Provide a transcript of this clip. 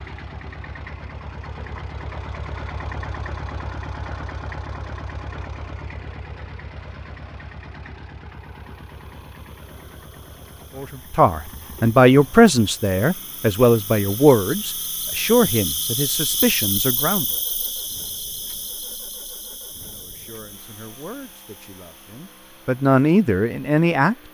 Tar, and by your presence there, as well as by your words, assure him that his suspicions are groundless. No assurance in her words that she loved him, but none either in any act